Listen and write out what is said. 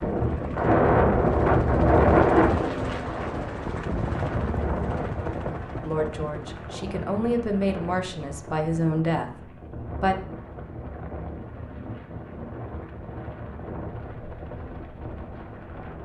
Lord George, she can only have been made a Marchioness by his own death. But...